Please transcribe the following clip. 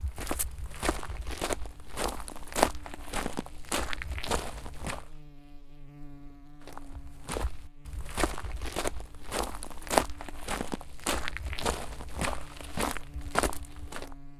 (no speech)